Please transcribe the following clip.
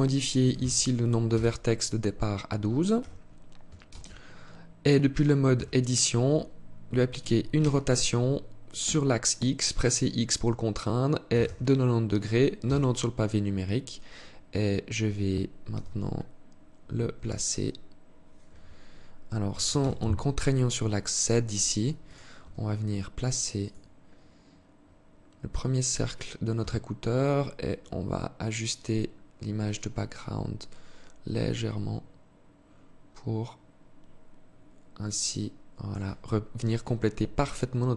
Modifier ici le nombre de vertex de départ à 12. Et depuis le mode édition, lui appliquer une rotation sur l'axe X, presser X pour le contraindre, et de 90 degrés, 90 sur le pavé numérique. Et je vais maintenant le placer. Alors en le contraignant sur l'axe Z ici, on va venir placer le premier cercle de notre écouteur et on va ajuster l'image de background légèrement pour ainsi voilà, venir compléter parfaitement